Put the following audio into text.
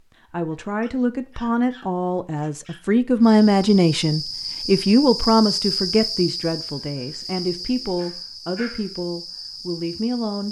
I will try to look upon it all as a freak of my imagination. If you will promise to forget these dreadful days, and if other people will leave me alone,